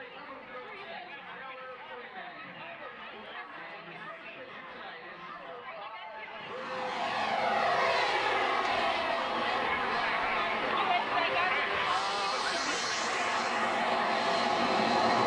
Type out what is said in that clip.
(no speech)